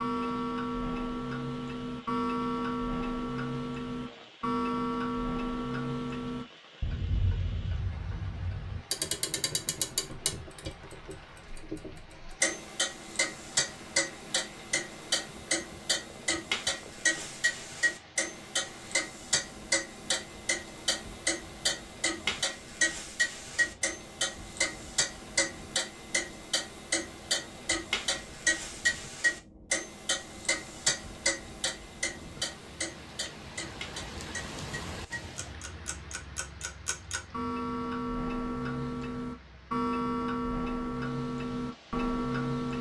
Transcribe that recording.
(no speech)